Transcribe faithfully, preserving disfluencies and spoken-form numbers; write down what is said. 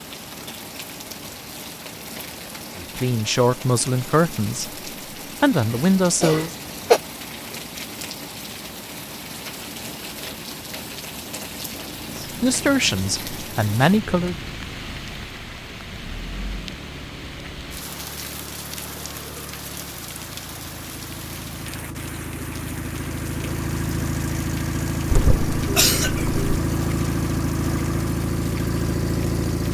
Clean short muslin curtains, and on the windowsills, nasturtiums and many-coloured